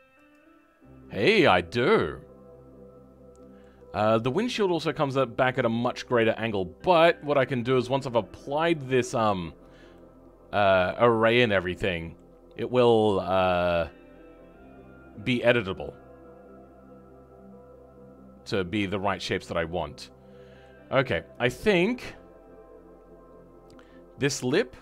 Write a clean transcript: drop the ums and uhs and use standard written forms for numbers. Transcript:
Hey, I do. The windshield also comes back at a much greater angle, but what I can do is once I've applied this array and everything, it will be editable to be the right shapes that I want. Okay, I think this lip